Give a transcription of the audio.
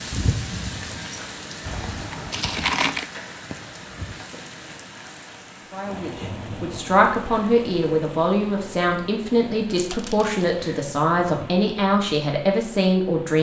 By a witch would strike upon her ear with a volume of sound infinitely disproportionate to the size of any owl she had ever seen or dreamed of.